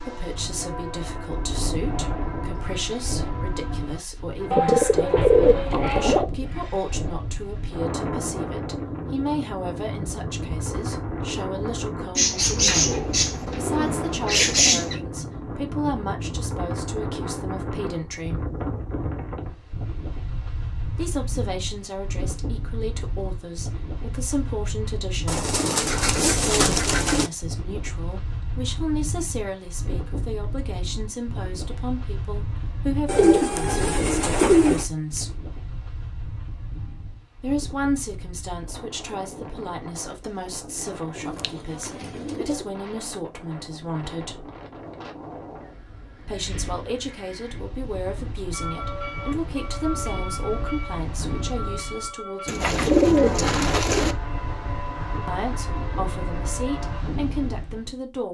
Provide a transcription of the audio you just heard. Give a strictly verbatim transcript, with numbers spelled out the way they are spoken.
The purchaser be difficult to suit, capricious, ridiculous, or even disdainful, the shopkeeper ought not to appear to perceive it. He may, however, in such cases, show a little coldness of manner. Besides the charge of arrogance, people are much disposed to accuse them of pedantry. These observations are addressed equally to authors, with this important addition. If politeness is neutral, we shall necessarily speak of the obligations imposed upon people who have intercourse with external persons. There is one circumstance which tries the politeness of the most civil shopkeepers. It is when an assortment is wanted. Patients well educated will beware of abusing it, and will keep to themselves all complaints which are useless towards a man. Clients offer them a seat and conduct them to the door.